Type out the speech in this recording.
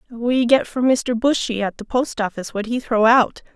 We get from Mr. Bushy at the post office what he throw out.